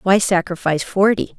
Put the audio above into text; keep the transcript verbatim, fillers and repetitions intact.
Why sacrifice forty?